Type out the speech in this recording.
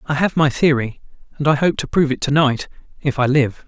I have my theory, and I hope to prove it tonight, if I live.